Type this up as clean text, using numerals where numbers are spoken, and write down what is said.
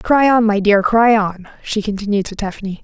Cry on, my dear, cry on, she continued to Tephany.